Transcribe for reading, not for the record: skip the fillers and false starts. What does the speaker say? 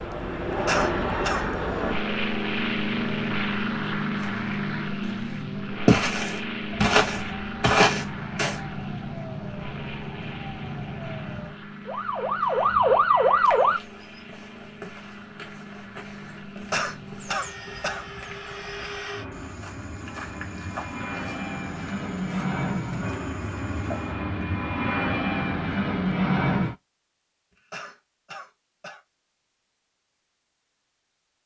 (no speech)